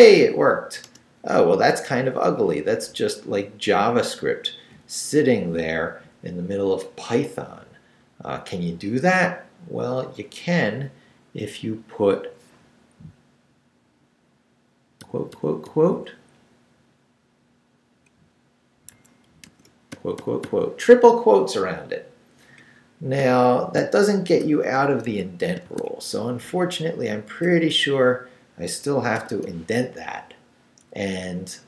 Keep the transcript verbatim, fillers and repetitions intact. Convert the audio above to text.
Hey, it worked. Oh, well, that's kind of ugly. That's just like JavaScript sitting there in the middle of Python. Uh, can you do that? Well, you can if you put quote, quote, quote, quote, quote, quote, triple quotes around it. Now, that doesn't get you out of the indent rule. So unfortunately, I'm pretty sure I still have to indent that. And